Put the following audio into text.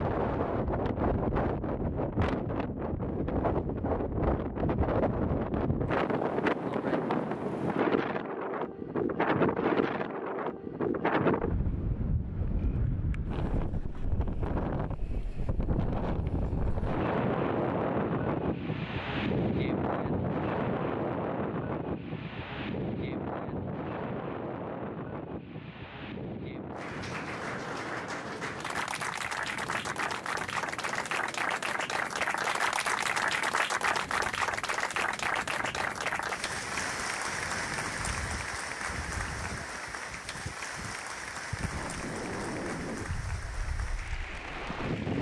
(no speech)